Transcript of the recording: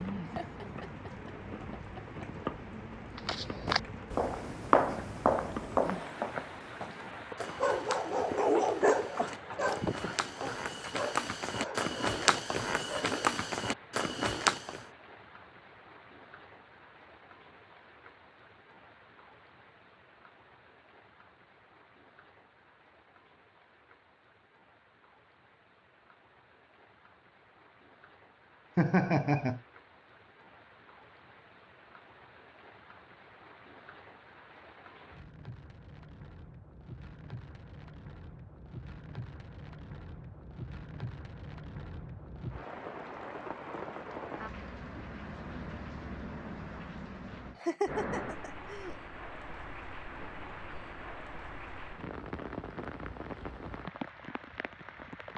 (no speech)